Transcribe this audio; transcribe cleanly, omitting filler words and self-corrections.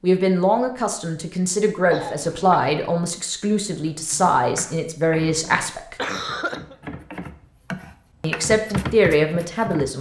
We have been long accustomed to consider growth as applied almost exclusively to size in its various aspects. The accepted theory of metabolism